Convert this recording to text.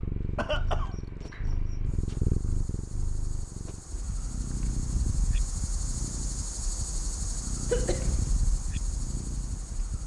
(no speech)